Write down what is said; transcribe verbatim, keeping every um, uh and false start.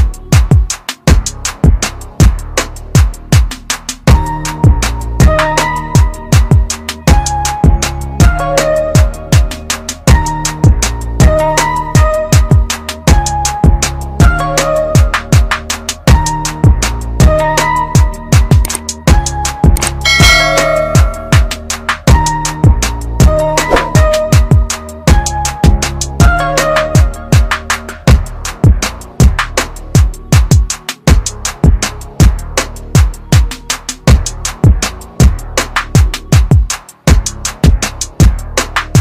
(no speech)